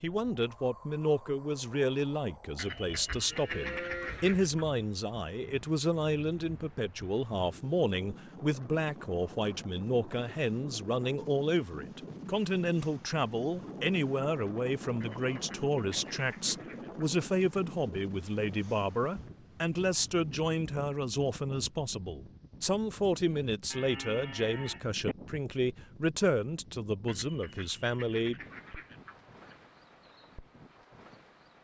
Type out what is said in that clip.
He wondered what Minorca was really like as a place to stop in. In his mind's eye it was an island in perpetual half-mourning, with black or white Minorca hens running all over it. Continental travel, anywhere away from the great tourist tracts, was a favoured hobby with Lady Barbara, and Lester joined her as often as possible. Some 40 minutes later, James Cushat Prinkly returned to the bosom of his family